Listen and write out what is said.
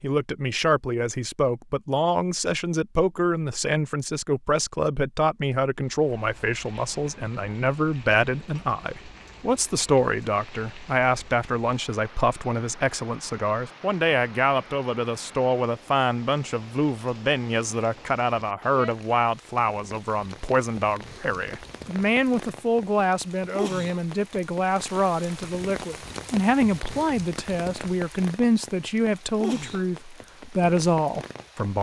He looked at me sharply as he spoke, but long sessions at poker and the San Francisco Press Club had taught me how to control my facial muscles, and I never batted an eye. "What's the story, Doctor?" I asked after lunch as I puffed one of his excellent cigars. "One day I galloped over to the store with a fine bunch of blue verbenias that are cut out of a herd of wild flowers over on Poison Dog Prairie." The man with the full glass bent over him and dipped a glass rod into the liquid. "And having applied the test, we are convinced that you have told the truth. That is all." From